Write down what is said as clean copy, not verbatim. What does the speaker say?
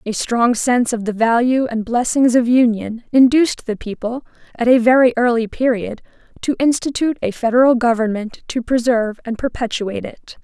A strong sense of the value and blessings of union induced the people, at a very early period, to institute a federal government to preserve and perpetuate it.